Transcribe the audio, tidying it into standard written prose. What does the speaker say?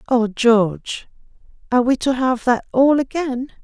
Oh, George, are we to have that all again?